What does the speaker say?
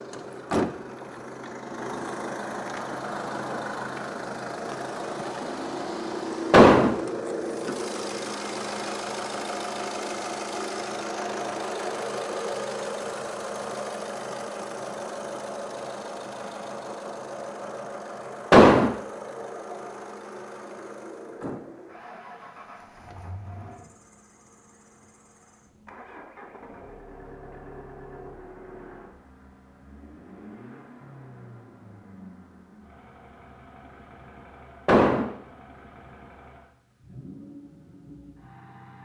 (no speech)